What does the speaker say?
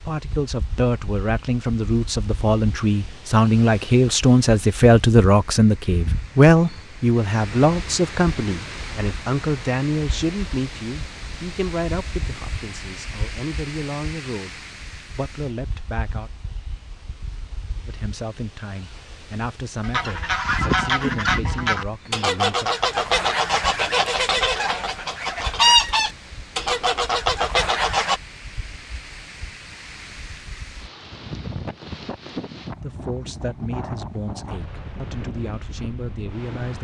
Particles of dirt were rattling from the roots of the fallen tree, sounding like hailstones as they fell to the rocks in the cave. Well, you will have lots of company, and if Uncle Daniel shouldn't meet you, you can ride up with the Hopkinses or anybody along the road. Butler leapt back out with himself in time, and after some effort, succeeded in placing the rock in the lungs of the force that made his bones ache. Out into the outer chamber, they realized